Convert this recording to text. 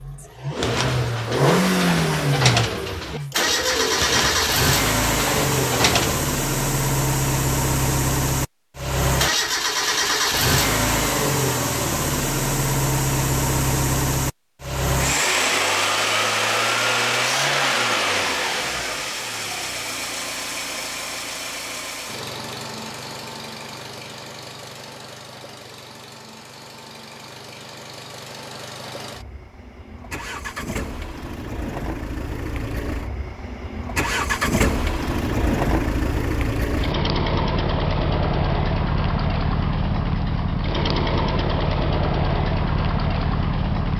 (no speech)